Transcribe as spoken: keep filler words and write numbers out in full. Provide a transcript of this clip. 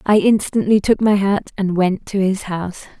I instantly took my hat and went to his house.